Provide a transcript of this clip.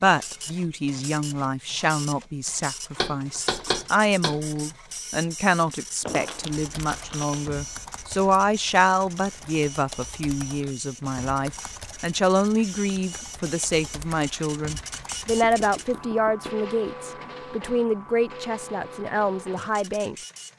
But beauty's young life shall not be sacrificed. I am old, and cannot expect to live much longer, so I shall but give up a few years of my life, and shall only grieve for the sake of my children. They met about 50 yards from the gates, between the great chestnuts and elms and the high banks.